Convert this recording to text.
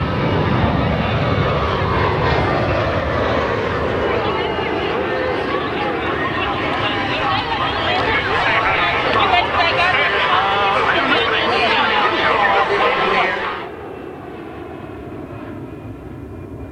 (no speech)